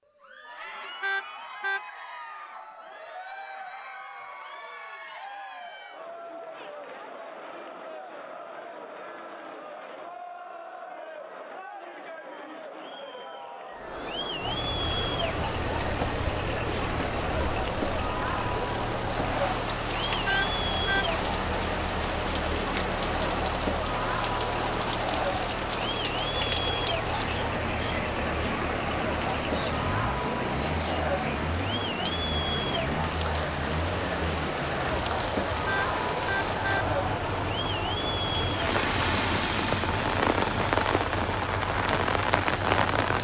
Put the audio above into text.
(no speech)